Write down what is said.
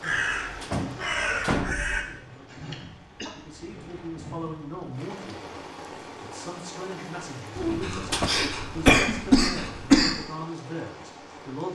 See, he was following no mortal. It's some strange message. The Lord